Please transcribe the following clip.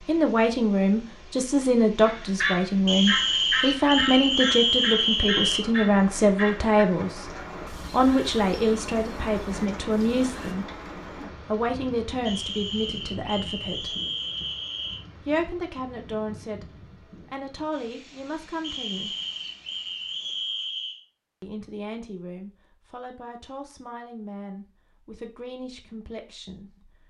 In the waiting room, just as in a doctor's waiting room, he found many dejected-looking people sitting around several tables, on which lay illustrated papers meant to amuse them, awaiting their turns to be admitted to the advocate. He opened the cabinet door and said, "Anatoly, you must come to me." Into the ante-room, followed by a tall smiling man with a greenish complexion,